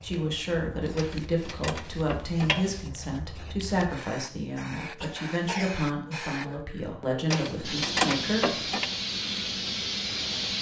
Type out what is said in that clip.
She was sure that it would be difficult to obtain his consent to sacrifice the animal, but she ventured upon a final appeal. Legend of the Feast Maker.